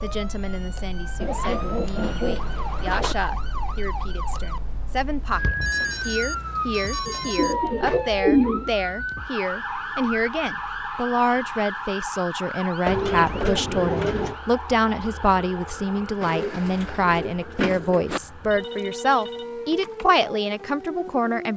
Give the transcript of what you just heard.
The gentleman in the sandy suit said with medium weight. Yasha, he repeated stern. 7 pockets. Here, here, here, up there, here, and here again. The large, red-faced soldier in a red cap pushed toward him, looked down at his body with seeming delight, and then cried in a clear voice, "Bird for yourself. Eat it quietly in a comfortable corner and